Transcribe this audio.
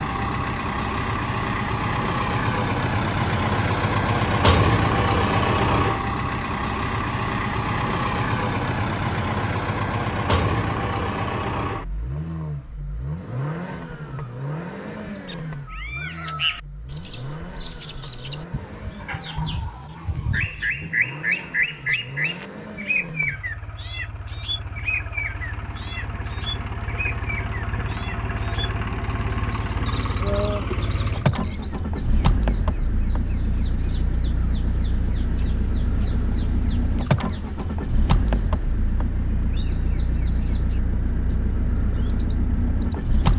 (no speech)